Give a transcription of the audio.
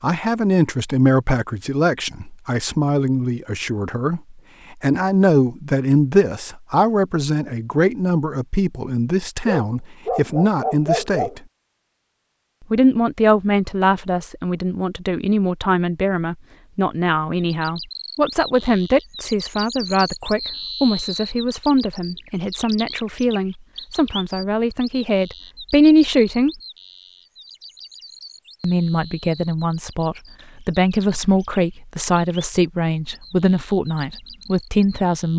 "I have an interest in Mayor Packard's election," I smilingly assured her, "and I know that in this I represent a great number of people in this town, if not in the state." We didn't want the old man to laugh at us, and we didn't want to do any more time in Berrima. Not now, anyhow. "What's up with him, Dick?" says father, rather quick, almost as if he was fond of him, and had some natural feeling. Sometimes I really think he had. "Been any shooting?" Men might be gathered in one spot, the bank of a small creek, the side of a steep range, within a fortnight, with 10,000